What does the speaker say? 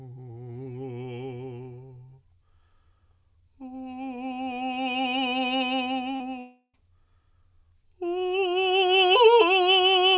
(no speech)